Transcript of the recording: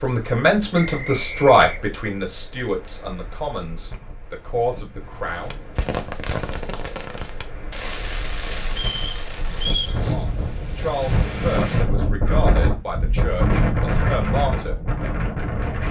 From the commencement of the strife between the Stuarts and the Commons, the cause of the crown Charles I was regarded by the Church as her martyr.